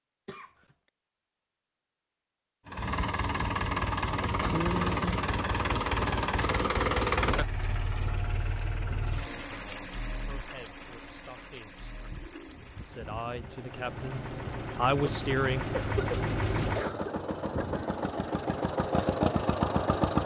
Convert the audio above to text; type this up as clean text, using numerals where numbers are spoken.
Said I to the captain. I was steering.